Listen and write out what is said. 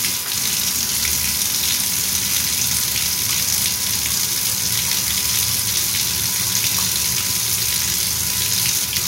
(no speech)